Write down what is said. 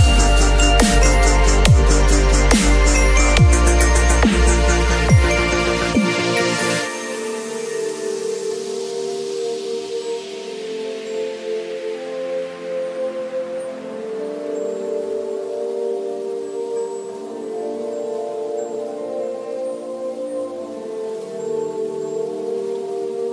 (no speech)